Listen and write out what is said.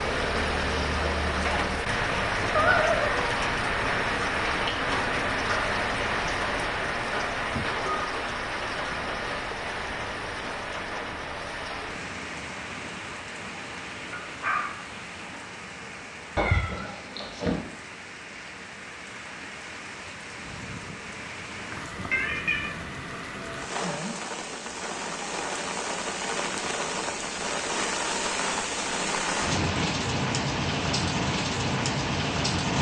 (no speech)